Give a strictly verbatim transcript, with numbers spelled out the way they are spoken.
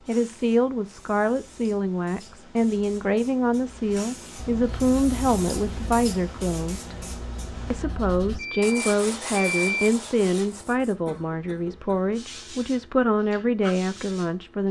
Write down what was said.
It is sealed with scarlet sealing wax, and the engraving on the seal is a plumed helmet with the visor closed. I suppose Jane grows haggard and thin in spite of old Marjorie's porridge, which is put on every day after lunch for the